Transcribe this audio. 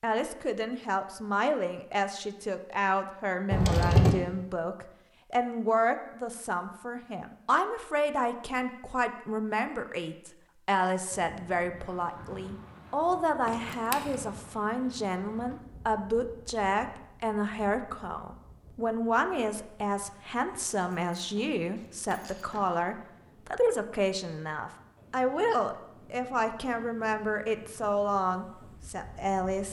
Alice couldn't help smiling as she took out her memorandum book and worked the sum for him. "I'm afraid I can't quite remember it," Alice said very politely. "All that I have is a fine gentleman, a boot jack, and a hair comb." "When one is as handsome as you," said the caller, "that is occasion enough." "I will, if I can remember it so long," said Alice.